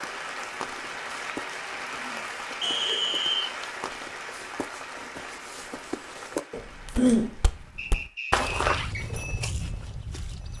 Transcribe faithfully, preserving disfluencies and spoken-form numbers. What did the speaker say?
Mm.